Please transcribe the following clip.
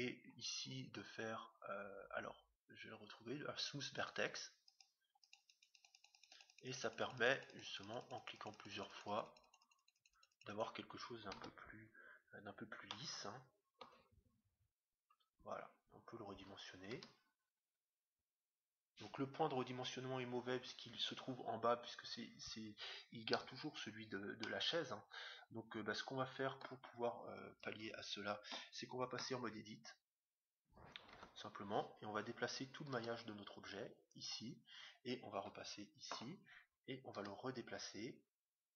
et ici de faire, alors je vais retrouver la smooth vertex, et ça permet justement en cliquant plusieurs fois d'avoir quelque chose d'un peu plus lisse, hein. Voilà, on peut le redimensionner. Donc le point de redimensionnement est mauvais puisqu'il se trouve en bas, puisque il garde toujours celui de la chaise, hein. Donc ce qu'on va faire pour pouvoir pallier à cela, c'est qu'on va passer en mode edit simplement, et on va déplacer tout le maillage de notre objet ici, et on va repasser ici, et on va le redéplacer